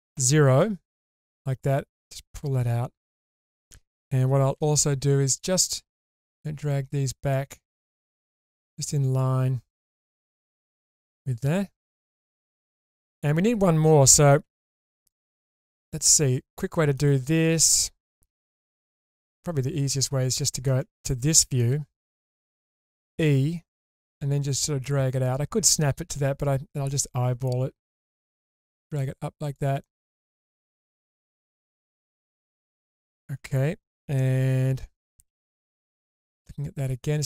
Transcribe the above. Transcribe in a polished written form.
0 like that. Just pull that out. And what I'll also do is just drag these back just in line with that. And we need one more. So let's see, quick way to do this. Probably the easiest way is just to go to this view, E, and then just sort of drag it out. I could snap it to that, but I'll just eyeball it. Drag it up like that. Okay, and looking at that again,